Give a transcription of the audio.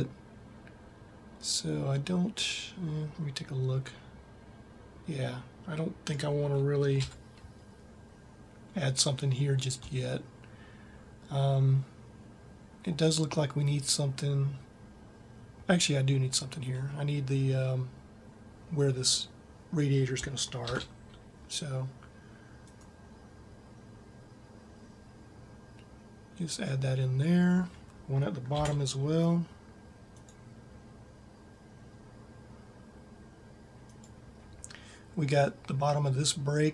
So I don't, let me take a look. Yeah, I don't think I want to really add something here just yet. It does look like we need something. Actually, I do need something here. I need the where this radiator is going to start. So just add that in there. One at the bottom as well. We got the bottom of this brake